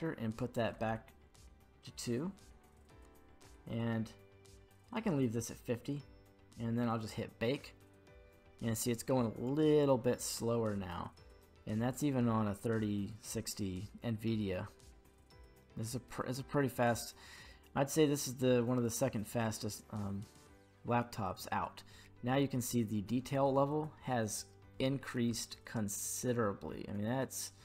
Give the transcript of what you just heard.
and put that back to 2. And I can leave this at 50, and then I'll just hit bake. And see, it's going a little bit slower now. And that's even on a 3060 NVIDIA. This is a pretty fast. I'd say this is one of the second fastest laptops out. Now you can see the detail level has increased considerably. I mean, that's